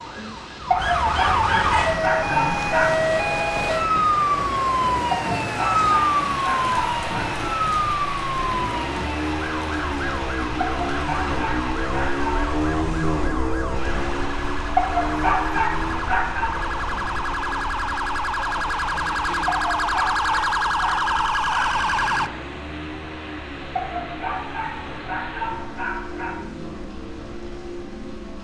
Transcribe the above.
(no speech)